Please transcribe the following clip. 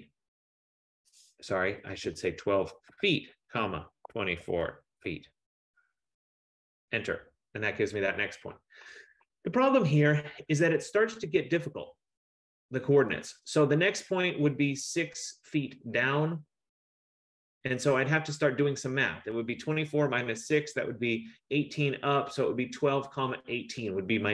sorry, I should say 12 feet, comma, 24 feet. Enter. And that gives me that next point. The problem here is that it starts to get difficult, the coordinates. So the next point would be 6 feet down. And so I'd have to start doing some math. It would be 24 minus 6. That would be 18 up. So it would be 12, 18 would be my